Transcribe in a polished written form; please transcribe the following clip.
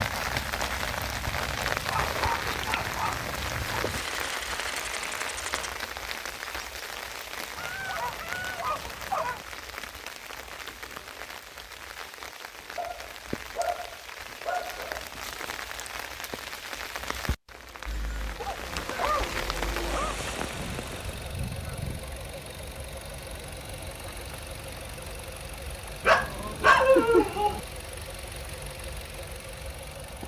(no speech)